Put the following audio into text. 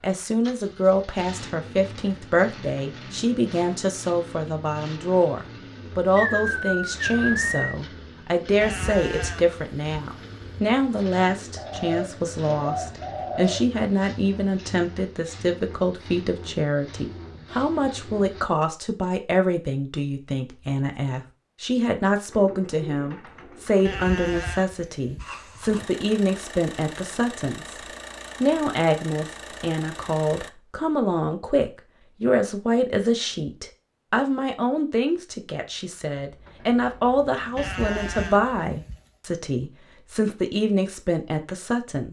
As soon as the girl passed her 15th birthday, she began to sew for the bottom drawer. But although things changed so, I dare say it's different now. Now the last chance was lost, and she had not even attempted this difficult feat of charity. How much will it cost to buy everything, do you think? Anna asked. She had not spoken to him, save under necessity, since the evening spent at the Suttons. Now, Agnes, Anna called, come along, quick. You're as white as a sheet. I've my own things to get, she said, and I've all the house linen to buy, since the evening spent at the Suttons.